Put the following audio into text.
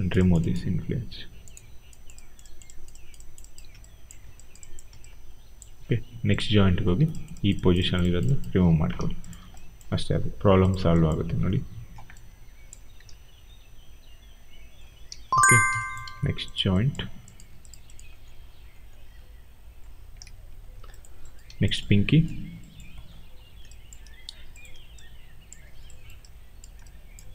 and remove this influence. Okay, next joint ಹೋಗಿ ಈ position ಇರೋದನ್ನ ರಿಮೂವ್ ಮಾಡ್ಕೊಳ್ಳಿ ಅಷ್ಟೇ. ಅದು ಪ್ರಾಬ್ಲಮ್ ಸಾಲ್ವ್ ಆಗುತ್ತೆ ನೋಡಿ. Okay, next joint, next Pinki,